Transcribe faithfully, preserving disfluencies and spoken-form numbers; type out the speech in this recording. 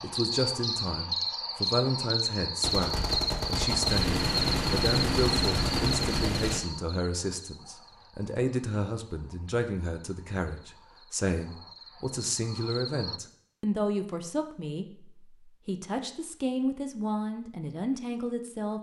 It was just in time, for Valentine's head swam, and she staggered. Madame de Villefort instantly hastened to her assistance, and aided her husband in dragging her to the carriage, saying, "What a singular event! And though you forsook me," he touched the skein with his wand, and it untangled itself